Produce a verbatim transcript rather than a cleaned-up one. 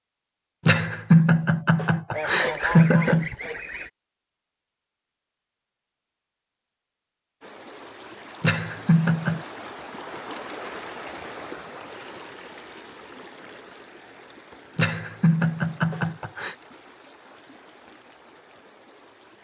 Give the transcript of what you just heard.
(no speech)